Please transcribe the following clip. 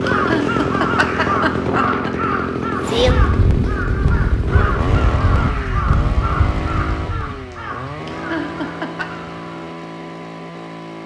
Sin.